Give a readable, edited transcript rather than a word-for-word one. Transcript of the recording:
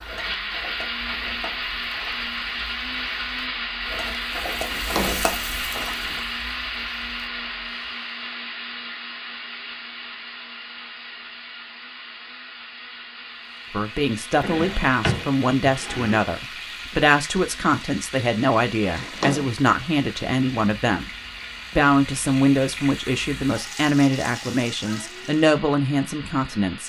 Being stealthily passed from one desk to another, but as to its contents they had no idea, as it was not handed to any one of them. Bowing to some windows from which issued the most animated acclamations, a noble and handsome countenance,